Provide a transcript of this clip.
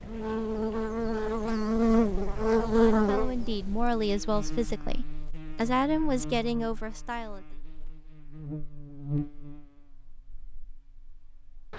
Both fell indeed, morally as well as physically, as Adam was getting over style at the